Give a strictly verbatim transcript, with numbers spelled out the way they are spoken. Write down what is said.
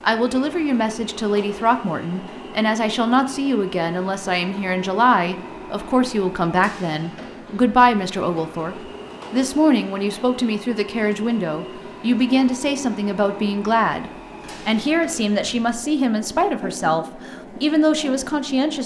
I will deliver your message to Lady Throckmorton, and as I shall not see you again unless I am here in July, of course you will come back then. Goodbye, Mister Oglethorpe. This morning, when you spoke to me through the carriage window, you began to say something about being glad. And here it seemed that she must see him in spite of herself, even though she was conscientious